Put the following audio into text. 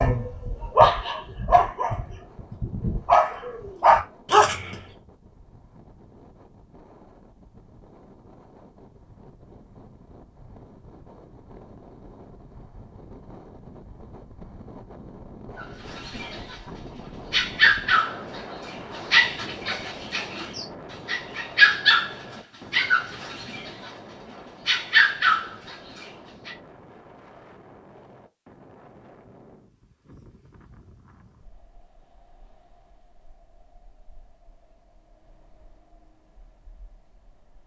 (no speech)